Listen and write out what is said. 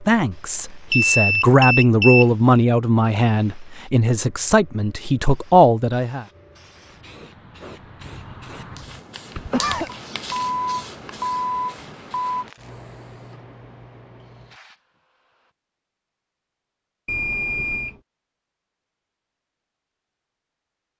"Thanks," he said, grabbing the roll of money out of my hand. In his excitement, he took all that I had.